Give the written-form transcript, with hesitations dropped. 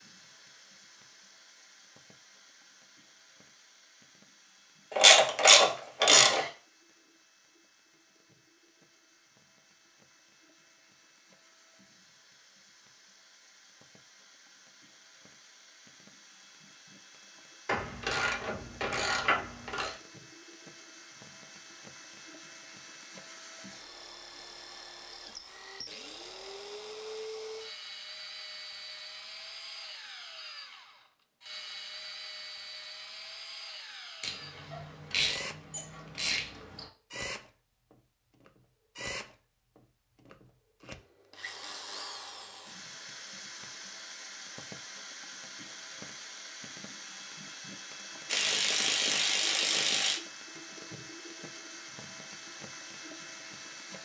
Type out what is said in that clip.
(no speech)